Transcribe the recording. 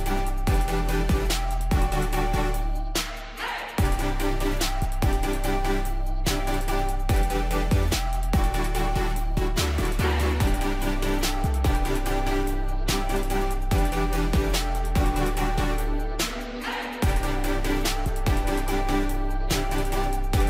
(no speech)